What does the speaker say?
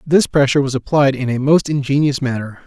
This pressure was applied in a most ingenious manner.